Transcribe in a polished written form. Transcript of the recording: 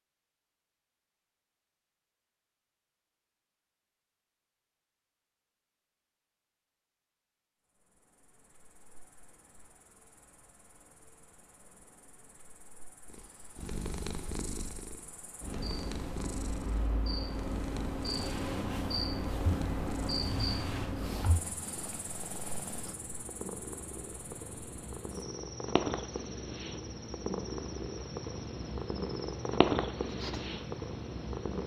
(no speech)